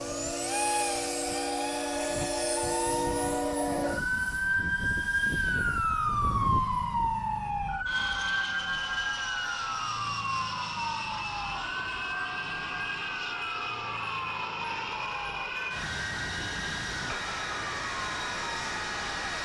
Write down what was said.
(no speech)